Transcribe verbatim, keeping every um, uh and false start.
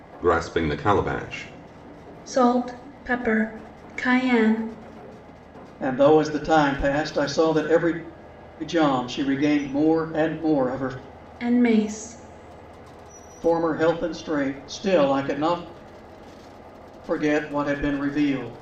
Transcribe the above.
grasping the calabash. Salt, pepper, cayenne. And though as the time passed I saw that every jom she regained more and more of her and mace. Former health and strength, still I could not forget what had been revealed.